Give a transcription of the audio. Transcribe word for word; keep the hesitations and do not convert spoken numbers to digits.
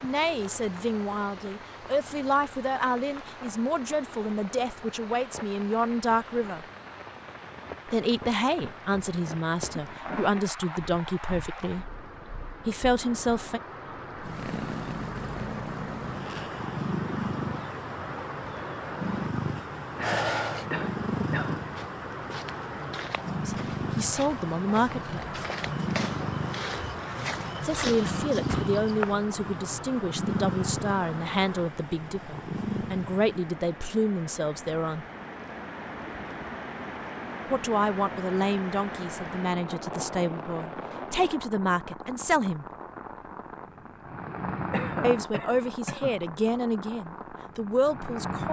"Nay," said Ving wildly, "earthly life without Ah Lin is more dreadful than the death which awaits me in yon dark river." "Then eat the hay," answered his master, who understood the donkey perfectly. He felt himself faint. He sold them on the marketplace. Cecily and Felix were the only ones who could distinguish the double star in the handle of the Big Dipper, and greatly did they plume themselves thereon. "What do I want with a lame donkey?" said the manager to the stable boy. "Take him to the market and sell him." Waves went over his head again and again. The whirlpools caught